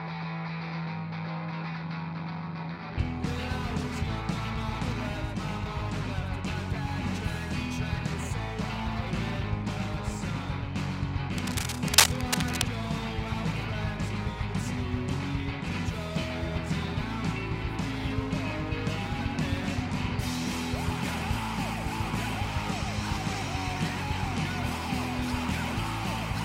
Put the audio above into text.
(no speech)